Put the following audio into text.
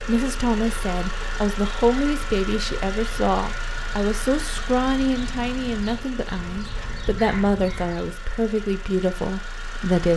Mrs. Thomas said I was the homeliest baby she ever saw. I was so scrawny and tiny and nothing but eyes, but that mother thought I was perfectly beautiful. That is,